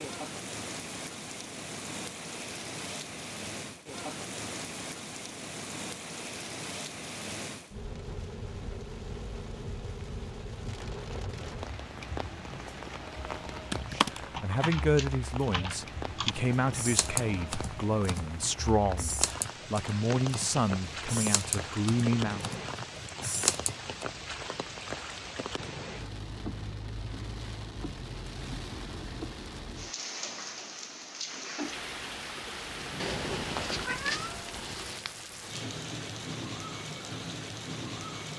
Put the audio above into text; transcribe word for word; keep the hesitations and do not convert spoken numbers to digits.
And having girded his loins, he came out of his cave, glowing and strong, like a morning sun coming out of gloomy mountain.